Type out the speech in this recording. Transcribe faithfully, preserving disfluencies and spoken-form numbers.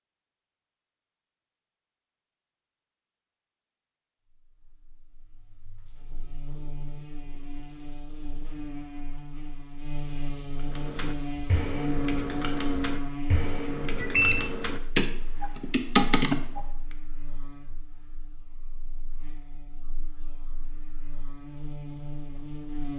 (no speech)